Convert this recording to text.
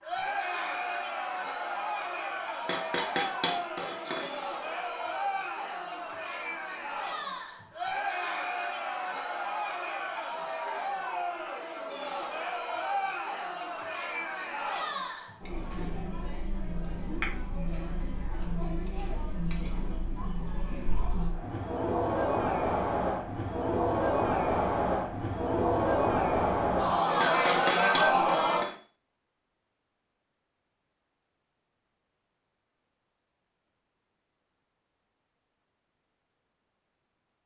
(no speech)